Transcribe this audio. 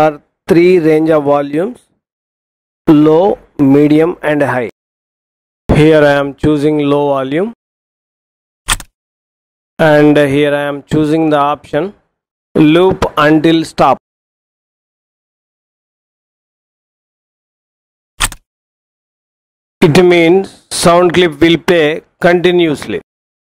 are 3 range of volumes: low, medium and high. Here I am choosing low volume, and here I am choosing the option loop until stop. It means sound clip will play continuously.